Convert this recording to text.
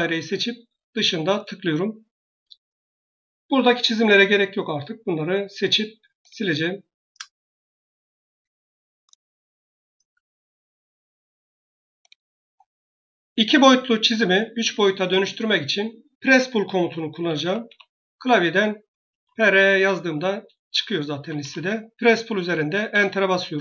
daireyi seçip dışında tıklıyorum. Buradaki çizimlere gerek yok artık. Bunları seçip sileceğim. İki boyutlu çizimi 3 boyuta dönüştürmek için Press Pull komutunu kullanacağım. Klavyeden PR yazdığımda çıkıyor zaten listede. Press Pull üzerinde Enter'a basıyorum.